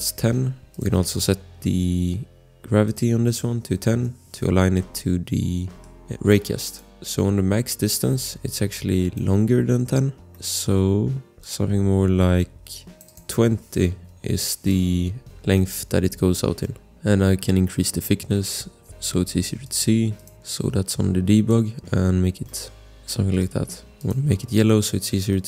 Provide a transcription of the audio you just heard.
It's 10. We can also set the gravity on this one to 10 to align it to the raycast. So on the max distance, it's actually longer than 10. So something more like 20 is the length that it goes out in. And I can increase the thickness so it's easier to see. So that's on the debug, and make it something like that. I want to make it yellow so it's easier